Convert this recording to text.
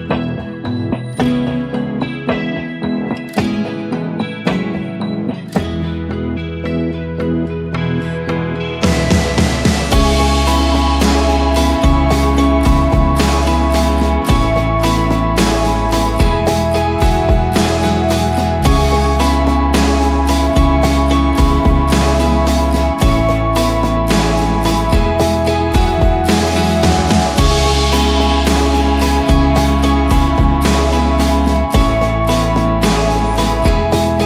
(no speech)